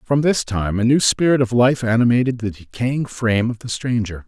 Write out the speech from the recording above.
From this time, a new spirit of life animated the decaying frame of the stranger.